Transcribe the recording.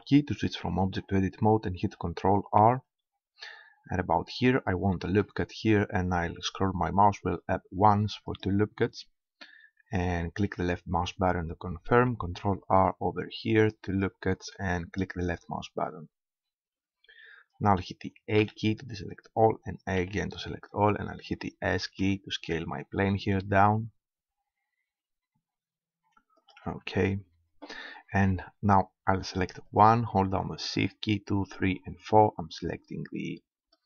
key to switch from object to edit mode and hit Ctrl R. And about here I want a loop cut here, and I'll scroll my mouse wheel up once for 2 loop cuts and click the left mouse button to confirm. Ctrl R over here, 2 loop cuts, and click the left mouse button. Now I'll hit the A key to deselect all and A again to select all, and I'll hit the S key to scale my plane here down. Okay, and now I'll select 1, hold down the Shift key, 2, 3 and 4. I'm selecting the